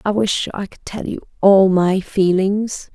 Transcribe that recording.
I wish I could tell you all my feelings.